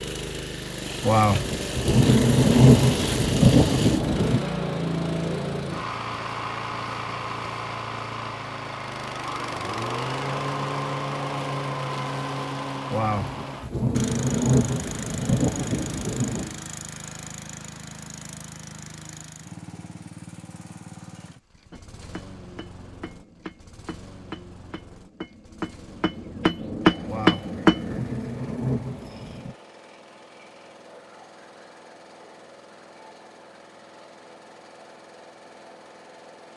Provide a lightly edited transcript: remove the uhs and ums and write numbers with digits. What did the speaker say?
Wow. Wow.